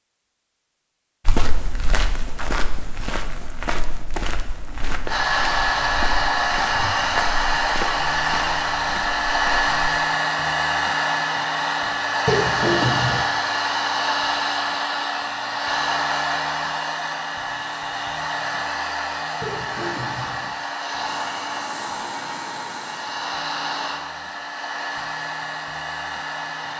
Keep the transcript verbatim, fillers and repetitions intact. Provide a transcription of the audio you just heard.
(no speech)